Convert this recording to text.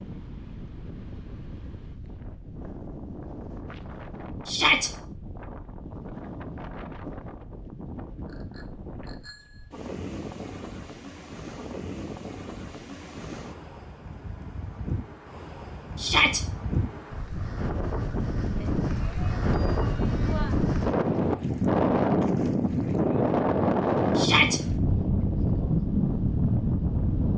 Shit! Shit! Shit!